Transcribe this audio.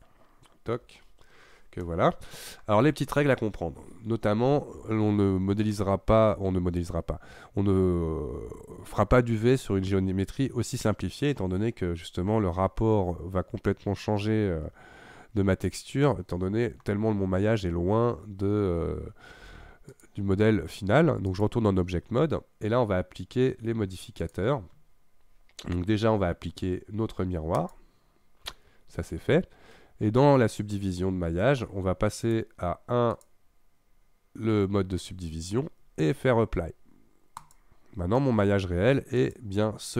Toc. Que voilà. Alors les petites règles à comprendre. Notamment, on ne fera pas d'UV sur une géométrie aussi simplifiée, étant donné que justement le rapport va complètement changer de ma texture, étant donné tellement mon maillage est loin du modèle final. Donc je retourne en Object Mode, et là on va appliquer les modificateurs. Donc déjà on va appliquer notre miroir. Ça c'est fait. Et dans la subdivision de maillage, on va passer à 1 le mode de subdivision et faire apply. Maintenant, mon maillage réel est bien celui